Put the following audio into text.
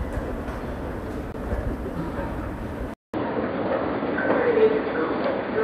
(no speech)